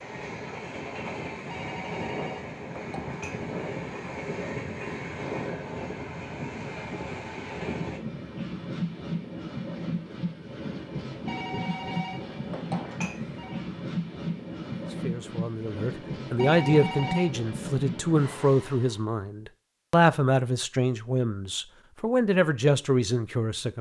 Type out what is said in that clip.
Fears were on the alert, and the idea of contagion flitted to and fro through his mind. Laugh him out of his strange whims, for when did ever jest or reason cure a sick